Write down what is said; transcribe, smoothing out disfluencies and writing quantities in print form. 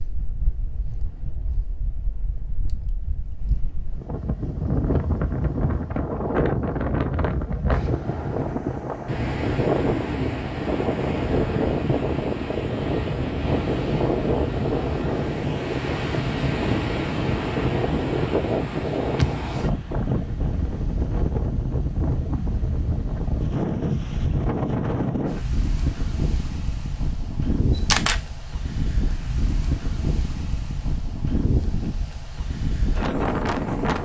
(no speech)